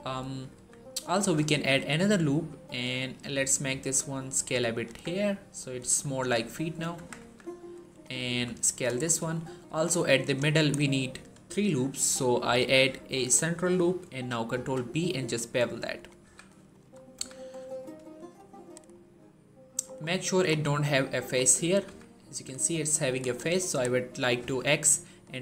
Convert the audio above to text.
Also we can add another loop, and let's make this one scale a bit here so it's more like feet now, and scale this one. Also at the middle we need 3 loops, so I add a central loop, and now Control B and just bevel that. Make sure it don't have a face here. As you can see, it's having a face, so I would like to X